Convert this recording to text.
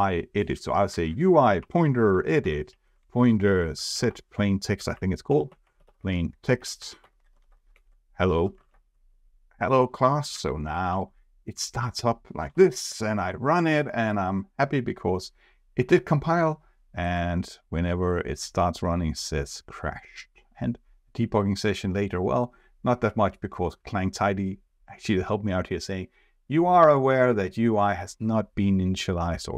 edit. So I'll say UI pointer edit, pointer set plain text, I think it's called, plain text, hello class. So now it starts up like this, and I run it, and I'm happy because it did compile, and whenever it starts running, it says crashed. And debugging session later, well, not that much, because Clang Tidy actually helped me out here saying, you are aware that UI has not been initialized or